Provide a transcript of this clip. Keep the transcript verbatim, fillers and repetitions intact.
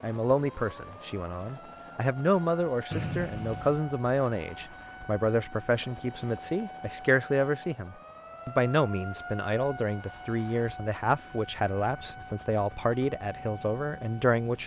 "I am a lonely person," she went on. "I have no mother or sister, and no cousins of my own age. My brother's profession keeps him at sea. I scarcely ever see him." He had by no means been idle during the three years and a half which had elapsed since they all parted at Hillsover, and during which